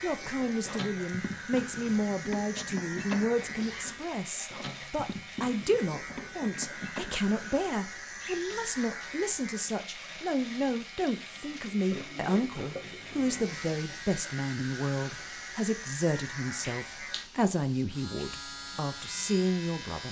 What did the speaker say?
Your kind, Mr. William, makes me more obliged to you than words can express. But I do not want, I cannot bear. You must not listen to such. No, don't think of me. My uncle, who is the very best man in the world, has exerted himself, as I knew he would, after seeing your brother.